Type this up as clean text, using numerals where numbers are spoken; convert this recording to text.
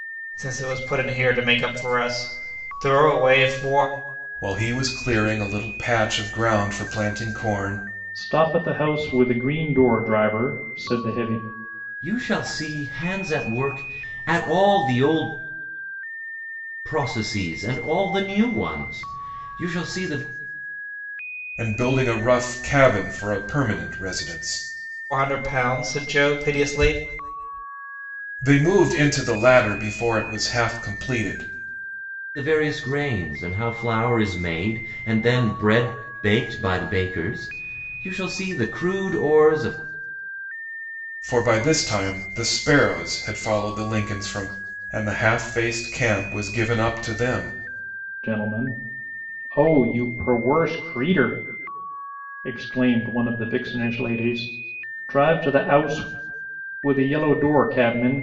since it was put in here to make up for us. Throw away for... While he was clearing a little patch of ground for planting corn. Stop at the house with the green door, driver, said the heavy. You shall see hands at work at all the old processes and all the new ones. You shall see the... And building a rough cabin for a permanent residence. 400 pounds, said Joe piteously. They moved into the latter before it was half completed. The various grains and how flour is made, and then bread baked by the bakers. You shall see the crude ores of... For by this time the Sparrows had followed the Lincolns from, and the half-faced camp was given up to them. Gentlemen, oh, you perverse creature, exclaimed one of the vixenish ladies. Drive to the house with the yellow door, cabman.